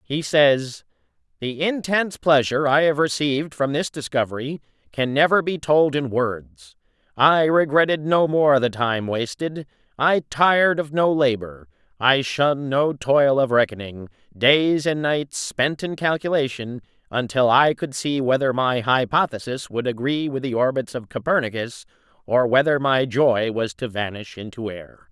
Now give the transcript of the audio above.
He says, "The intense pleasure I have received from this discovery can never be told in words. I regretted no more the time wasted. I tired of no labor. I shunned no toil of reckoning, days and nights spent in calculation, until I could see whether my hypothesis would agree with the orbits of Copernicus, or whether my joy was to vanish into air."